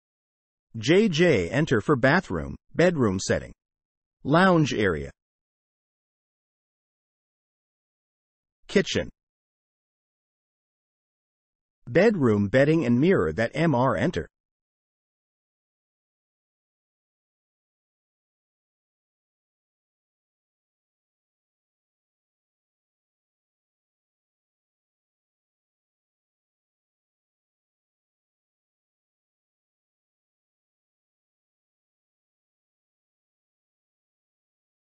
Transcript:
JJ enter for bathroom, bedroom setting. Lounge area. Kitchen. Bedroom bedding and mirror that MR enter.